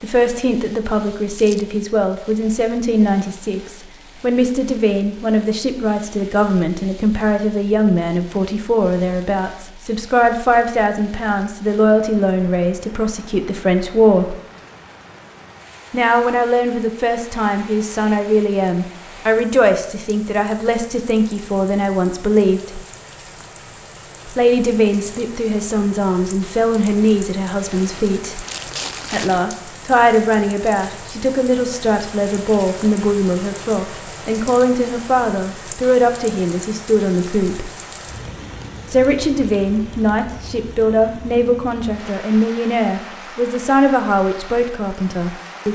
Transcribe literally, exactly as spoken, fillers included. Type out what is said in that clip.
The first hint that the public received of his wealth was in seventeen ninety-six, when Mister Devine, one of the shipwrights to the government and a comparatively young man of forty-four or thereabouts, subscribed five thousand pounds to the loyalty loan raised to prosecute the French war. Now, when I learn for the first time whose son I really am, I rejoice to think that I have less to thank you for than I once believed." Lady Devine slipped through her son's arms and fell on her knees at her husband's feet. At last, tired of running about, she took a little striped leather ball from the bosom of her frock, and calling to her father, threw it up to him as he stood on the poop. Sir Richard Devine, knight, shipbuilder, naval contractor, and millionaire, was the son of a Harwich boat carpenter.